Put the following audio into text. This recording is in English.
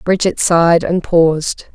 Bridget sighed and paused.